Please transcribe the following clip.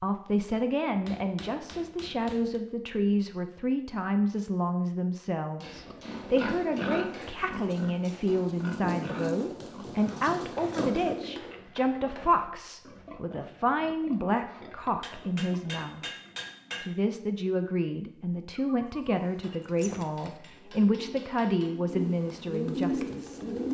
Off they set again, and just as the shadows of the trees were 3 times as long as themselves, they heard a great cackling in a field inside the road, and out over the ditch jumped a fox with a fine black cock in his mouth. To this the Jew agreed, and the 2 went together to the great hall, in which the Kadi was administering justice.